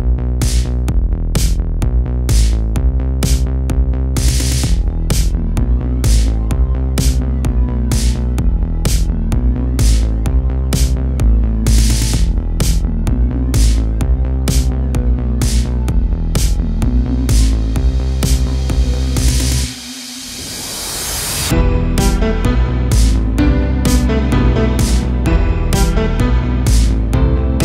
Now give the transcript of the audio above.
(no speech)